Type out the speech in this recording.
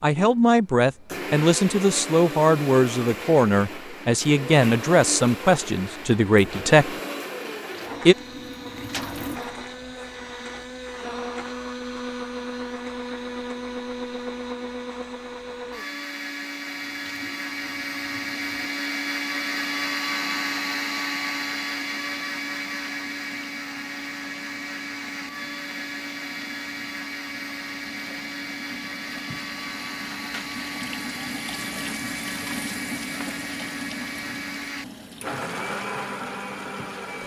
I held my breath and listened to the slow, hard words of the coroner as he again addressed some questions to the great detective.